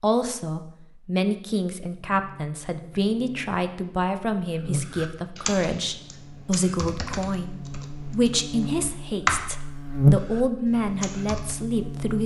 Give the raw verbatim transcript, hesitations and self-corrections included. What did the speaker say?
Also, many kings and captains had vainly tried to buy from him his gift of courage. It was a gold coin, which in his haste the old man had let slip through